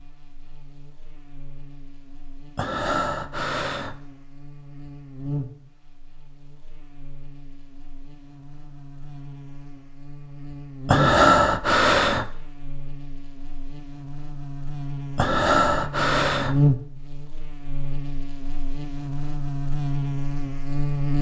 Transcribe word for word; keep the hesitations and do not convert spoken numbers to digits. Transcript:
(no speech)